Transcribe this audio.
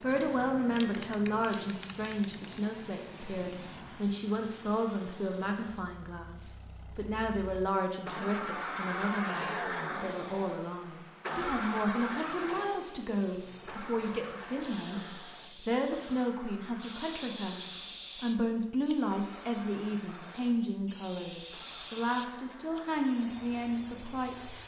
Gerda well remembered how large and strange the snowflakes appeared when she once saw them through a magnifying glass, but now they were large and terrific in another way. They were all along. You have more than 100 miles to go before you get to Finland. There the Snow Queen has her country house and burns blue lights every evening, changing colours. The last is still hanging to the end of the pipe,